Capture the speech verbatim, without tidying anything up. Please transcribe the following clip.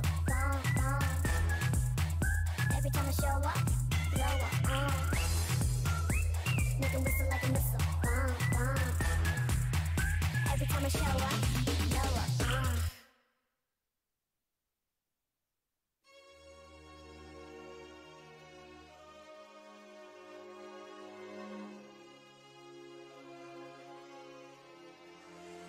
gone, gone. Every time I show up, blow up, on. Make 'em whistle like a missile, gone, gone. Every time I show up, blow up, on.